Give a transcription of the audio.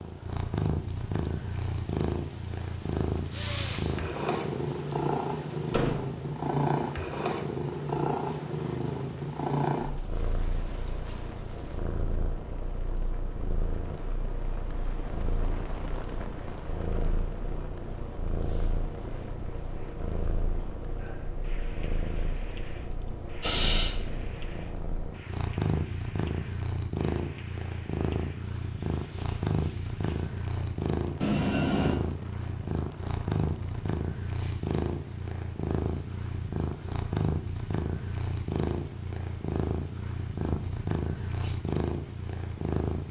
(no speech)